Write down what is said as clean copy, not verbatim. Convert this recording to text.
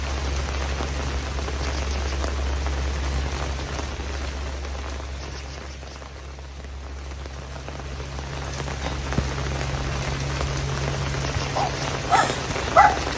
(no speech)